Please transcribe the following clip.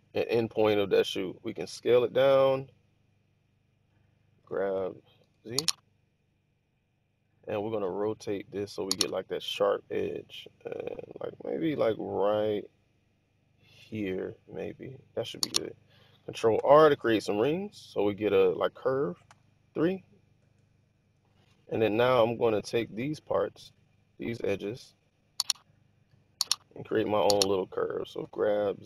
an endpoint of that shoe. We can scale it down, grab Z, and we're going to rotate this so we get like that sharp edge, and like maybe like right here, maybe that should be good. Control R to create some rings so we get a like curve 3. And then now I'm going to take these parts, these edges, and create my own little curve. So grab